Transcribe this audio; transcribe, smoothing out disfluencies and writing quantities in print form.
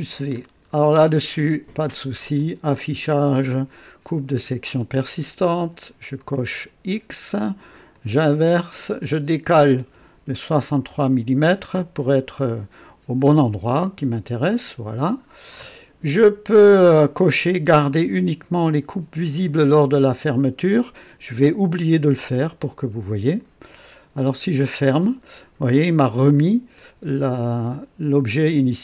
V. Alors là-dessus, pas de souci. Affichage, coupe de section persistante. Je coche X. J'inverse, je décale de 63 mm pour être au bon endroit qui m'intéresse. Voilà. Je peux cocher, garder uniquement les coupes visibles lors de la fermeture. Je vais oublier de le faire pour que vous voyez. Alors si je ferme, vous voyez, il m'a remis l'objet initial.